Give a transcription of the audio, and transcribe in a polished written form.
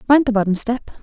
Find the bottom step.